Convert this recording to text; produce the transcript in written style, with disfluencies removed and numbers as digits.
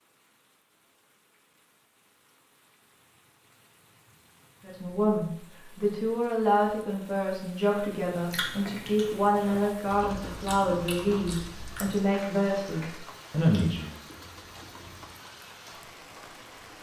Question 1. The two are allowed to converse and joke together, and to give one another garlands of flowers or leaves, and to make verses. I don't need you.